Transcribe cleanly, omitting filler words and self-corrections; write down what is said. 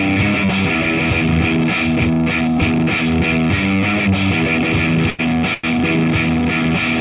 (no speech)